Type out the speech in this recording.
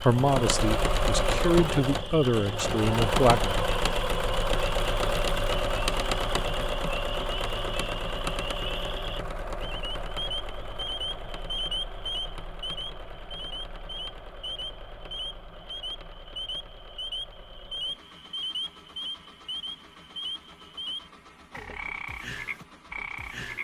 Her modesty was carried to the other extreme of blackmail.